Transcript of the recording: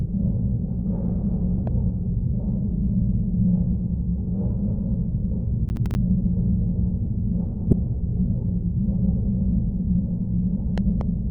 (no speech)